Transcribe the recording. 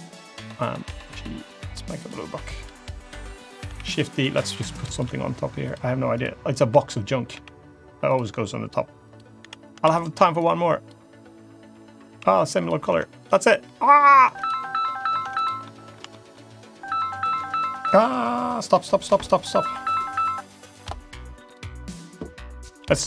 Actually, let's make a little book. Shift D, let's just put something on top here. I have no idea. It's a box of junk. That always goes on the top. I'll have time for one more. Ah, similar color. That's it. Ah! Ah! Stop.